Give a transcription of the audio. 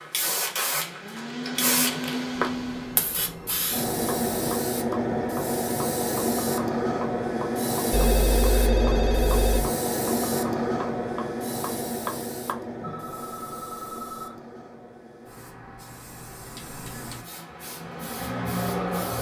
(no speech)